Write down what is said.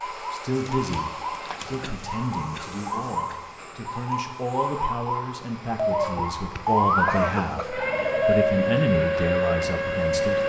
still busy, still contending to do all, to furnish all the powers and faculties with all that they have. But if an enemy dare rise up against it,